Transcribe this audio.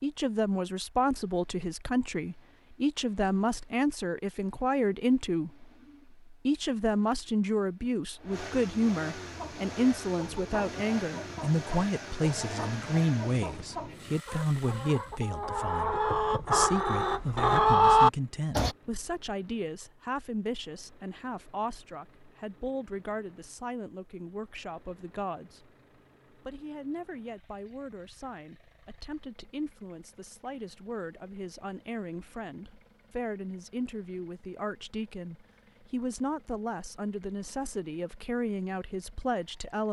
Each of them was responsible to his country. Each of them must answer if inquired into. Each of them must endure abuse with good humor, and insolence without anger. In the quiet places and the green ways, he had found what he had failed to find, the secret of happiness and content. With such ideas, half ambitious and half awestruck, had Bold regarded the silent-looking workshop of the gods. But he had never yet by word or sign attempted to influence the slightest word of his unerring friend. Fared in his interview with the archdeacon, he was not the less under the necessity of carrying out his pledge to Elinor.